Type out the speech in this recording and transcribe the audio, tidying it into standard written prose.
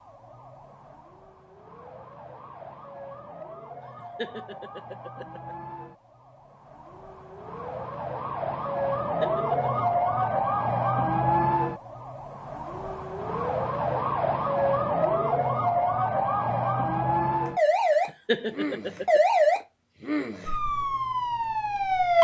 (no speech)